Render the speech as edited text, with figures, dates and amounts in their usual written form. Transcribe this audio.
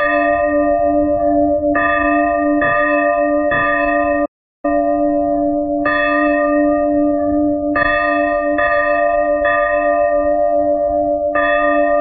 (no speech)